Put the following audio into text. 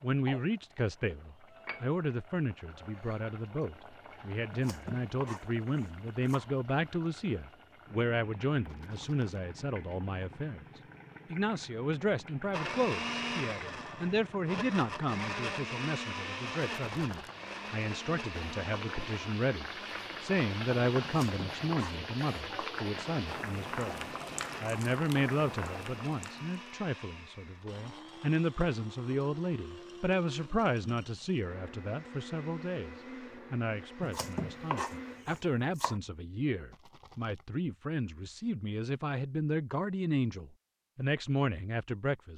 When we reached Castello, I ordered the furniture to be brought out of the boat. We had dinner, and I told the 3 women that they must go back to Lucia, where I would join them as soon as I had settled all my affairs. Ignacio was dressed in private clothes, he added, and therefore he did not come as the official messenger of the dread tribunal. I instructed him to have the petition ready, saying that I would come the next morning with the mother, who would sign it in his presence. I had never made love to her but once, in a trifling sort of way, and in the presence of the old lady, but I was surprised not to see her after that for several days, and I expressed my astonishment. After an absence of a year, my 3 friends received me as if I had been their guardian angel. The next morning, after breakfast,